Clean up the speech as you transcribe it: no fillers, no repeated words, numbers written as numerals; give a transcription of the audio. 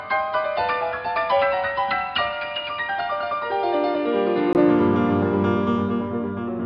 (no speech)